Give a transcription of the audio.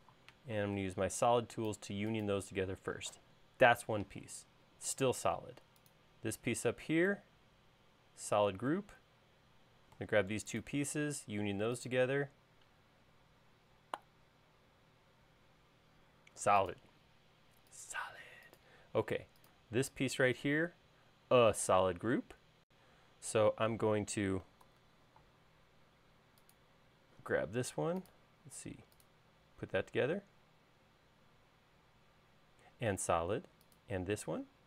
And I'm going to use my solid tools to union those together first. That's one piece, still solid. This piece up here, solid group. I'm going to grab these two pieces, union those together. Solid. Solid. Okay, this piece right here, a solid group. So I'm going to grab this one, let's see, put that together, and solid, and this one,